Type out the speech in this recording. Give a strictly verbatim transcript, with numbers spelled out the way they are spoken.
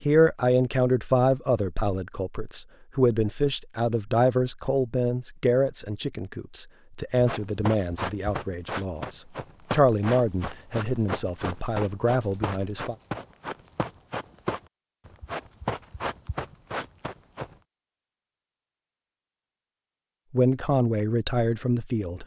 Here I encountered five other pallid culprits, who had been fished out of divers coal bins, garrets, and chicken coops, to answer the demands of the outraged laws. Charlie Marden had hidden himself in a pile of gravel behind his fire. When Conway retired from the field,